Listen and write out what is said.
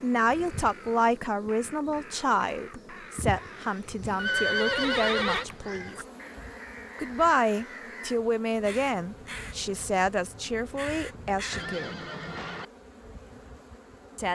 "Now you talk like a reasonable child," said Humpty Dumpty, looking very much pleased. "Goodbye, till we meet again," she said as cheerfully as she could.